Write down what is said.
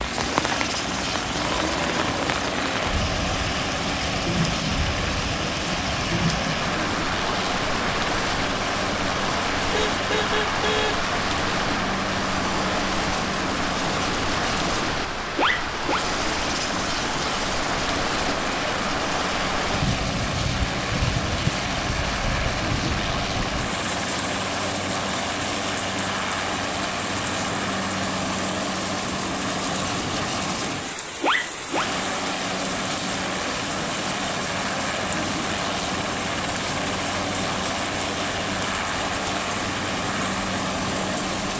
(no speech)